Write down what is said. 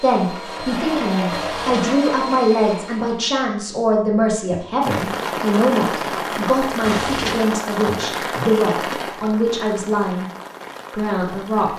Then, bethink me, I drew up my legs, and by chance or the mercy of heaven, I know not, got my feet against the ridge, the rock, on which I was lying. A rock